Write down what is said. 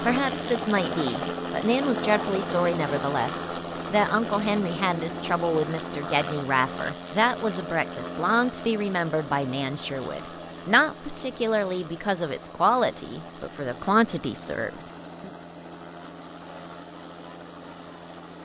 Perhaps this might be, but Nan was dreadfully sorry nevertheless, that Uncle Henry had this trouble with Mr. Gedney Raffer. That was a breakfast long to be remembered by Nan Sherwood, not particularly because of its quality, but for the quantity served.